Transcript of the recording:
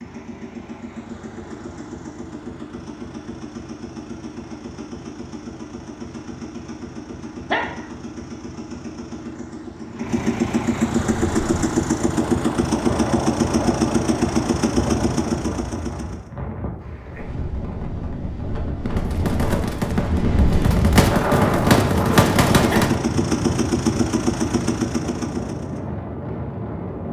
(no speech)